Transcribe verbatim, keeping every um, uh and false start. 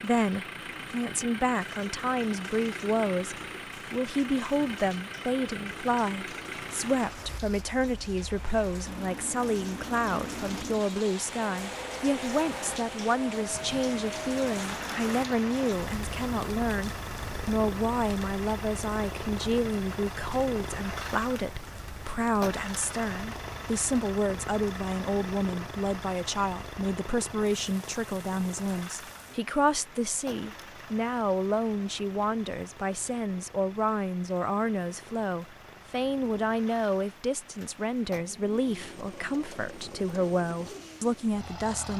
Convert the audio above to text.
Then, glancing back on time's brief woes, will he behold them fading fly, swept from eternity's repose like sullying cloud from pure blue sky? Yet whence that wondrous change of feeling I never knew and cannot learn, nor why my lover's eye congealing grew cold and clouded, proud and stern. These simple words uttered by an old woman led by a child made the perspiration trickle down his limbs. He crossed the sea. Now lone she wanders by Seine's or Rhine's or Arno's flow. Fain would I know if distance renders relief or comfort to her woe. Looking at the dust on